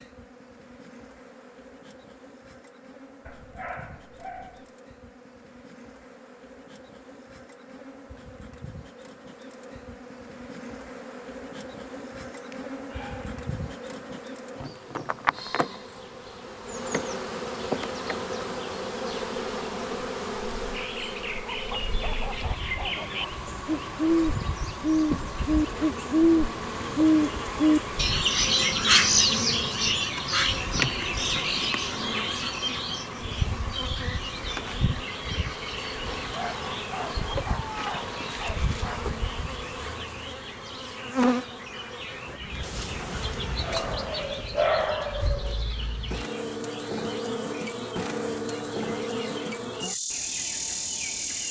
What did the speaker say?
(no speech)